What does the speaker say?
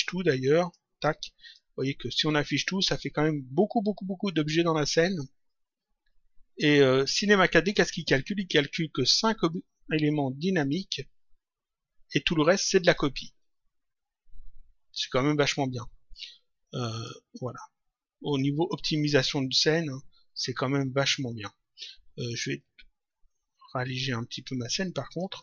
tout d'ailleurs. Tac. Vous voyez que si on affiche tout, ça fait quand même beaucoup d'objets dans la scène. Et Cinema 4D, qu'est-ce qu'il calcule? Il calcule que 5 éléments dynamiques et tout le reste c'est de la copie. C'est quand même vachement bien. Voilà. Au niveau optimisation de scène, c'est quand même vachement bien. Je vais ralléger un petit peu ma scène par contre.